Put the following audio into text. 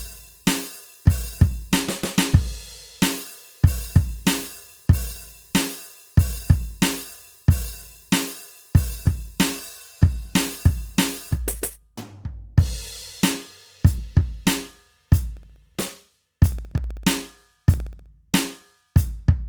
(no speech)